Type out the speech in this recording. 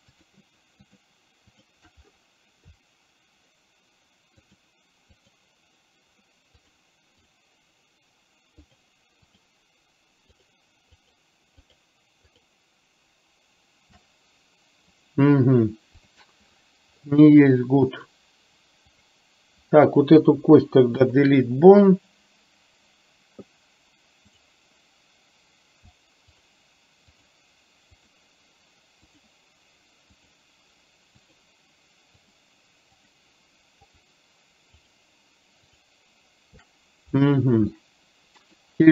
Не есть good. Так, вот эту кость тогда delete bone.